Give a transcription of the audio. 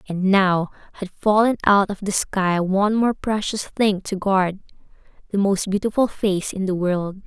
and now had fallen out of the sky one more precious thing to guard, the most beautiful face in the world.